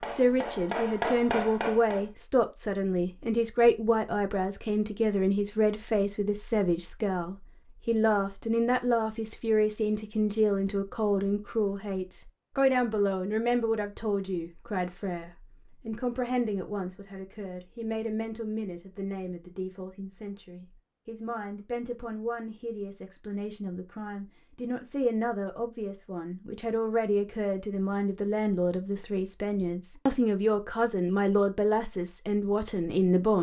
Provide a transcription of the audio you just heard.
Sir Richard, who had turned to walk away, stopped suddenly, and his great white eyebrows came together in his red face with a savage scowl. He laughed, and in that laugh his fury seemed to congeal into a cold and cruel hate. "Go down below, and remember what I've told you," cried Frere. And comprehending at once what had occurred, he made a mental minute of the name of the defaulting sentry. His mind, bent upon one hideous explanation of the crime, did not see another obvious one, which had already occurred to the mind of the landlord of the 3 Spaniards. "Nothing of your cousin, my Lord Bellasis, and Wotton in the bond."